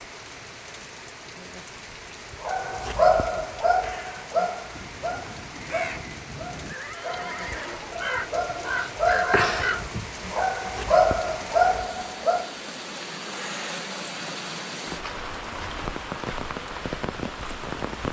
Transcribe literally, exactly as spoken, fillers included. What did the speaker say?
(no speech)